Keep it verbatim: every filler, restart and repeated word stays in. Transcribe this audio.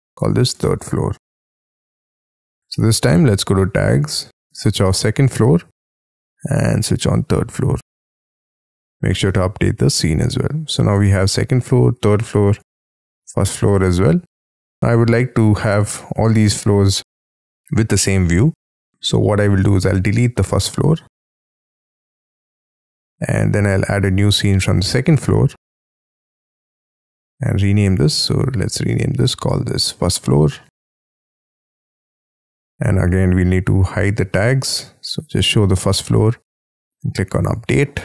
Call this third floor. So this time let's go to tags, switch off second floor and switch on third floor. Make sure to update the scene as well. So now we have second floor, third floor, first floor as well. I would like to have all these floors with the same view. So what I will do is I'll delete the first floor and then I'll add a new scene from the second floor and rename this. So let's rename this, call this first floor. And again, we need to hide the tags. So just show the first floor and click on update.